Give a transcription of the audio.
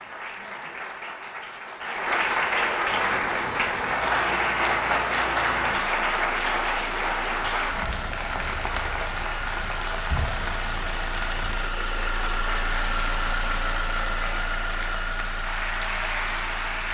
(no speech)